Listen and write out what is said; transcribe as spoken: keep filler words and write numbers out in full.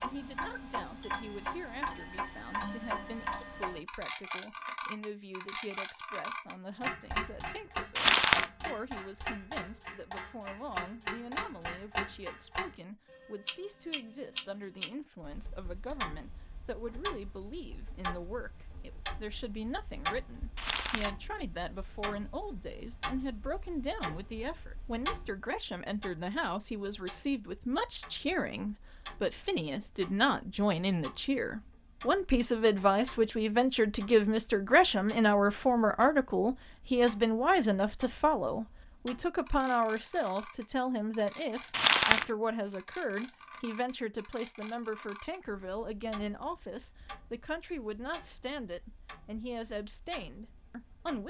He did not doubt that he would hereafter be found to have been equally practical in the view that he had expressed on the hustings at Tankerville, for he was convinced that before long the anomaly of which he had spoken would cease to exist under the influence of a government that would really believe in the work. It, there should be nothing written. He had tried that before in old days, and had broken down with the effort. When Mister Gresham entered the house he was received with much cheering, but Phineas did not join in the cheer. One piece of advice which we ventured to give Mister Gresham in our former article he has been wise enough to follow. We took upon ourselves to tell him that if, after what has occurred, he ventured to place the member for Tankerville again in office, the country would not stand it, and he has abstained, unwillingly,